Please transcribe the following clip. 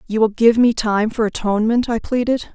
You will give me time for atonement, I pleaded.